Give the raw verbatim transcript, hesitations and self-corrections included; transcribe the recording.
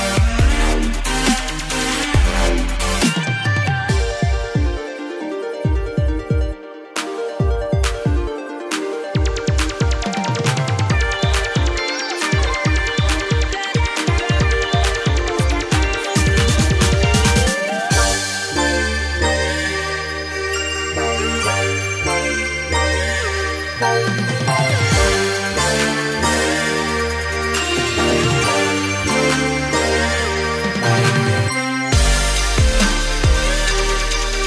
(no speech)